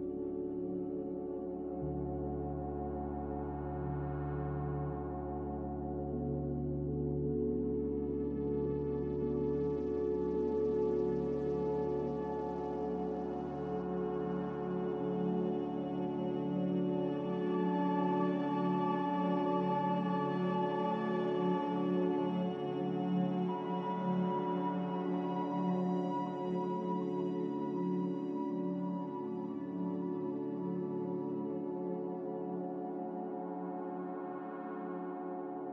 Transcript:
(no speech)